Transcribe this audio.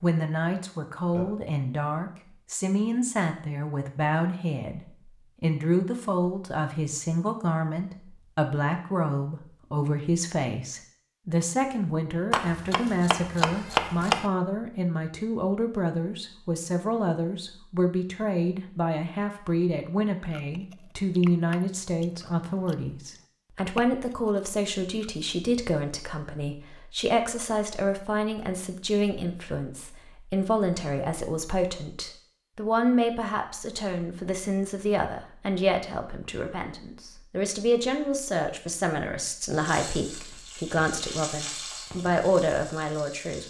When the nights were cold and dark, Simeon sat there with bowed head, and drew the folds of his single garment, a black robe, over his face. The second winter after the massacre, my father and my 2 older brothers, with several others, were betrayed by a half-breed at Winnipeg to the United States authorities. And when at the call of social duty she did go into company, she exercised a refining and subduing influence, involuntary as it was potent. The one may perhaps atone for the sins of the other, and yet help him to repentance. There is to be a general search for seminarists in the High Peak. He glanced at Robin. By order of my Lord Shrewsbury.